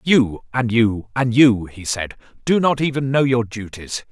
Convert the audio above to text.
You, and you, and you, he said, do not even know your duties.